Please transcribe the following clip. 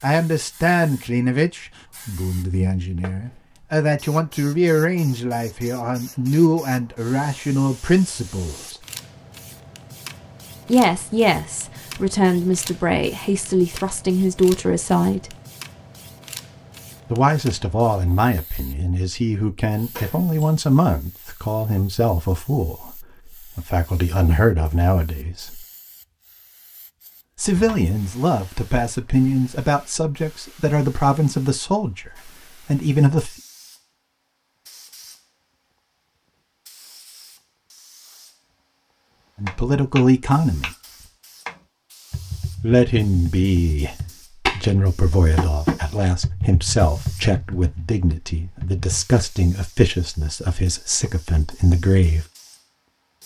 I understand, Klinovich, boomed the engineer, that you want to rearrange life here on new and rational principles. Yes, yes, returned Mr. Bray, hastily thrusting his daughter aside. The wisest of all, in my opinion, is he who can, if only once a month, call himself a fool, a faculty unheard of nowadays. Civilians love to pass opinions about subjects that are the province of the soldier, and even of the and political economy. Let him be. General Pervoyedov at last himself checked with dignity the disgusting officiousness of his sycophant in the grave.